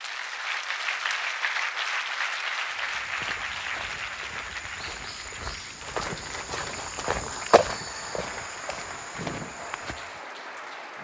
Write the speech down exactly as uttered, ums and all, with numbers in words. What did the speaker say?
(no speech)